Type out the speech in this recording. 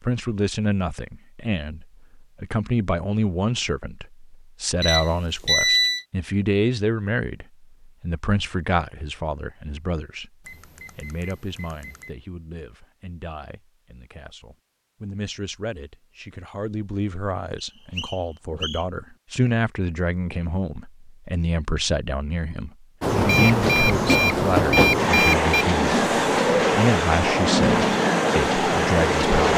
Prince would listen to nothing, and, accompanied by only one servant, set out on his quest. In a few days they were married, and the prince forgot his father and his brothers, and made up his mind that he would live and die in the castle. When the mistress read it, she could hardly believe her eyes, and called for her daughter. Soon after, the dragon came home, and the empress sat down near him, and began to coax and flatter him until he came. And at last she said, "Take the dragon's power."